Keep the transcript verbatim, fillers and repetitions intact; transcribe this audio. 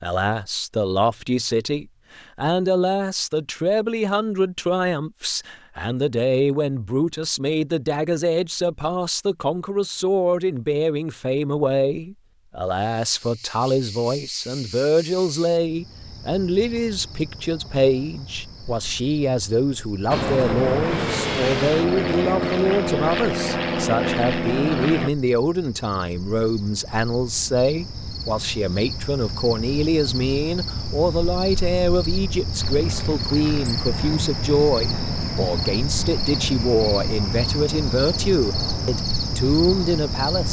Alas, the lofty city, and alas, the trebly hundred triumphs, and the day when Brutus made the dagger's edge surpass the conqueror's sword in bearing fame away. Alas for Tully's voice, and Virgil's lay, and Livy's pictured page. Was she as those who love their lords, or they who love the lords of others? Such have been even in the olden time, Rome's annals say. Was she a matron of Cornelia's mien, or the light air of Egypt's graceful queen, profuse of joy? Or gainst it did she war, inveterate in virtue, tombed in a palace